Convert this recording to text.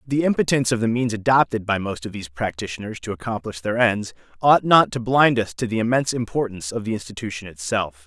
The impotence of the means adopted by most of these practitioners to accomplish their ends ought not to blind us to the immense importance of the institution itself.